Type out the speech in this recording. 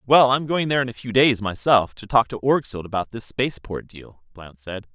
Well, I'm going there in a few days myself to talk to Orgstild about this spaceport deal, Blount said.